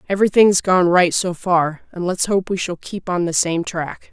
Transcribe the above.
Everything's gone right so far, and let's hope we shall keep on the same track.